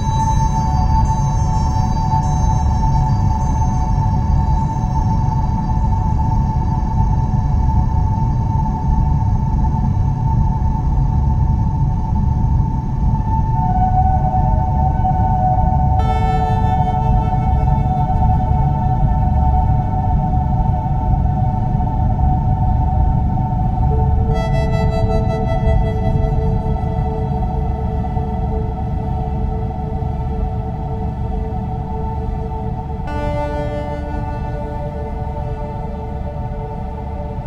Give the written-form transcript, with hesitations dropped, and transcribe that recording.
(no speech)